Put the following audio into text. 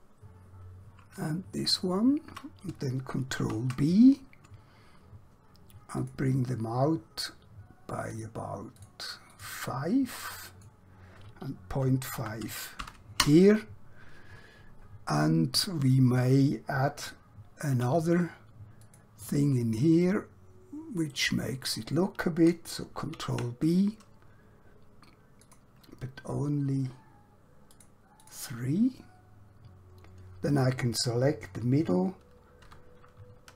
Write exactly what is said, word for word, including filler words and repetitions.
and this one, and then Control B, and bring them out by about five, and zero point five here, and we may add another thing in here which makes it look a bit, so Control B, but only three. Then I can select the middle